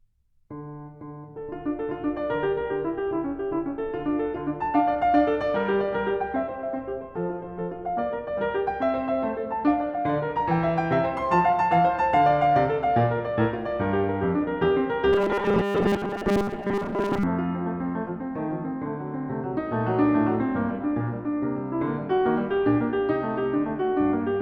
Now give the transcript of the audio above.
(no speech)